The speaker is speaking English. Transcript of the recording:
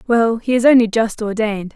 Well, he is only just ordained.